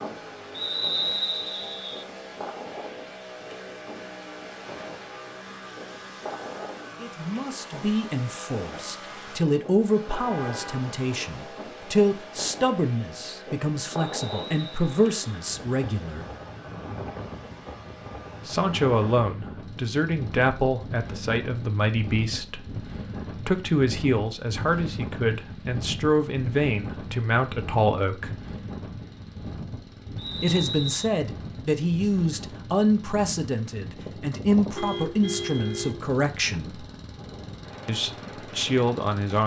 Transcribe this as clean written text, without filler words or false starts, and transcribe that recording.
It must be enforced till it overpowers temptation, till stubbornness becomes flexible and perverseness regular. Sancho alone, deserting Dapple at the sight of the mighty beast, took to his heels as hard as he could and strove in vain to mount a tall oak. It has been said that he used unprecedented and improper instruments of correction. His shield on his arm.